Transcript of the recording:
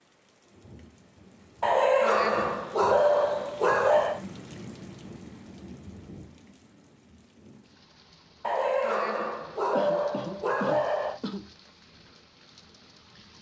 Ouais. Ouais.